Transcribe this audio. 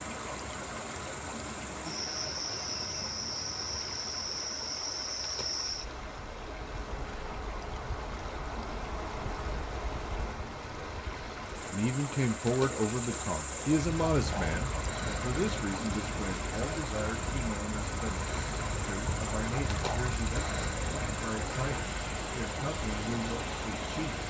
and even came forward over the car. He is a modest man, and for this reason displays all desire to be known as the trait of our neighbors. Here he is, are excited. We have company, and we will speak chief.